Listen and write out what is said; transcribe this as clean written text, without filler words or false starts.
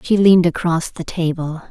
She leaned across the table,